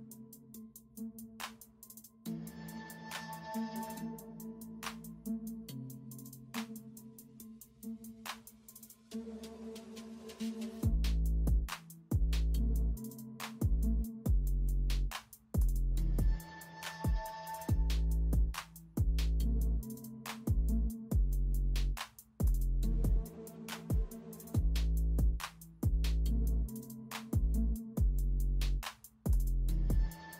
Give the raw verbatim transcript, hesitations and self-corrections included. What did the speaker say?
(no speech)